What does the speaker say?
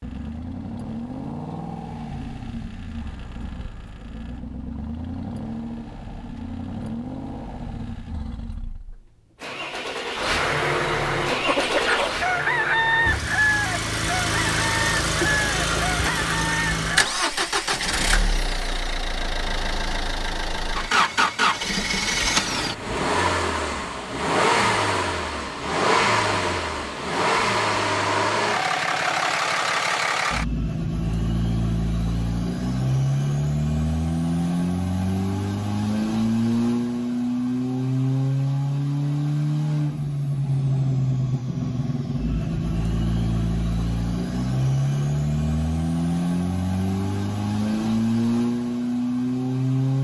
(no speech)